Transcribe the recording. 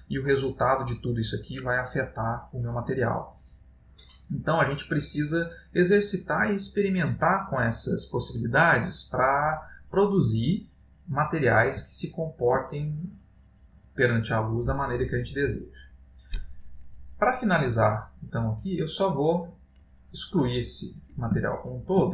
e o resultado de tudo isso aqui vai afetar o meu material. Então a gente precisa exercitar e experimentar com essas possibilidades para produzir materiais que se comportem perante a luz da maneira que a gente deseja. Para finalizar, então, aqui, eu só vou excluir esse material como um todo